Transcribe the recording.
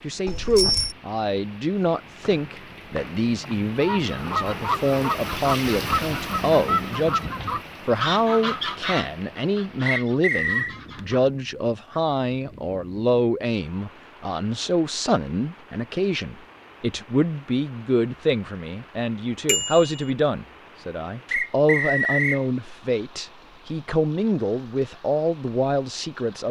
To say truth, I do not think that these evasions are performed upon the account of judgment. For how can any man living judge of high or low aim on so sudden an occasion? It would be good thing for me, and you too. How is it to be done? Said I. Of an unknown fate, he commingled with all the wild secrets of